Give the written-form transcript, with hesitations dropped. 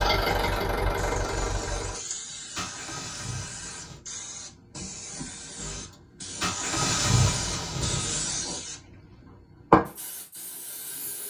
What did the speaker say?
(no speech)